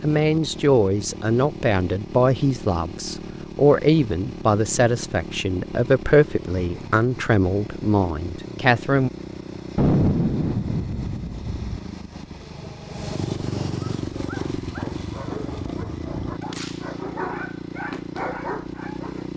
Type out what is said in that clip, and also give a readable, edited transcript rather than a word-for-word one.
A man's joys are not bounded by his loves, or even by the satisfaction of a perfectly untrammelled mind. Catherine.